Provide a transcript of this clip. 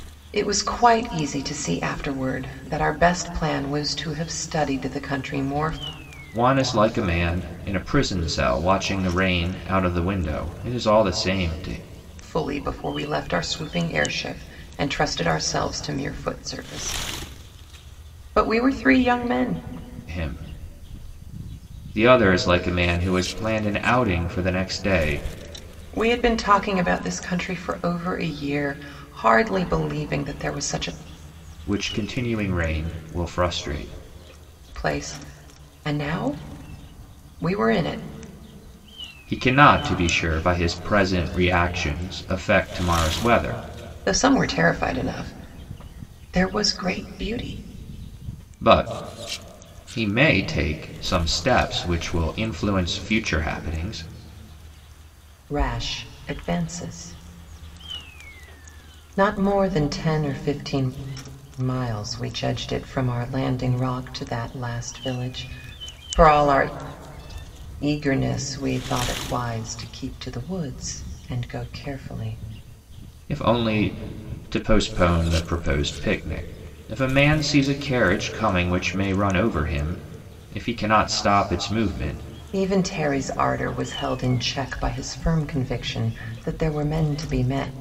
It was quite easy to see afterward that our best plan was to have studied the country more. One is like a man in a prison cell watching the rain out of the window. It is all the same. Fully before we left our swooping airship and trusted ourselves to mere foot surface. But we were 3 young men. Him. The other is like a man who has planned an outing for the next day. We had been talking about this country for over a year, hardly believing that there was such a... which continuing rain will frustrate. ...place. And now, we were in it. He cannot, to be sure, by his present reactions, affect tomorrow's weather. Though some were terrified enough, there was great beauty. But he may take some steps which will influence future happenings. Rash advances. Not more than 10 or 15 miles we judged it from our landing rock to that last village. For all our eagerness, we thought it wise to keep to the woods and go carefully. If only to postpone the proposed picnic. If a man sees a carriage coming which may run over him, if he cannot stop its movement. Even Terry's ardor was held in check by his firm conviction that there were men to be met.